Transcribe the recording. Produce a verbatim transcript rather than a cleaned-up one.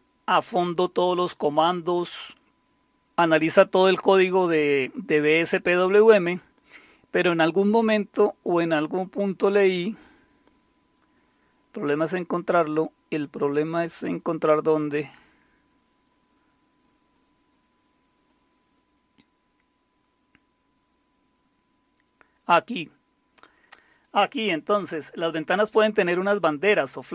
a fondo todos los comandos, analiza todo el código de, de B S P W M, pero en algún momento o en algún punto leí, el problema es encontrarlo, el problema es encontrar dónde. Aquí, aquí entonces, las ventanas pueden tener unas banderas o